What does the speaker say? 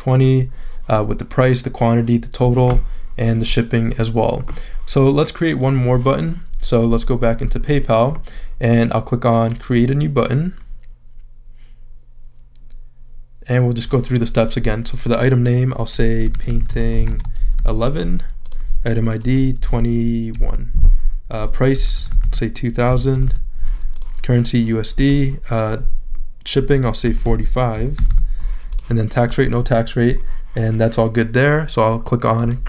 $20 with the price, the quantity, the total, and the shipping as well. So let's create one more button. So let's go back into PayPal, and I'll click on create a new button. And we'll just go through the steps again. So for the item name, I'll say painting 11, item ID 21, price, say 2,000, currency USD, shipping, I'll say 45, and then tax rate, no tax rate, and that's all good there. So I'll click on